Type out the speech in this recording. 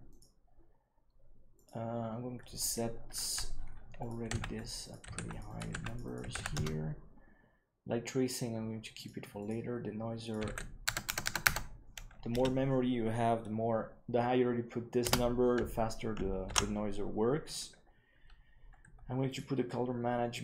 I'm going to set already this at pretty high numbers here. Light tracing, I'm going to keep it for later. The noiser, the more memory you have, the higher you put this number, the faster the noiser works. I'm going to put a color management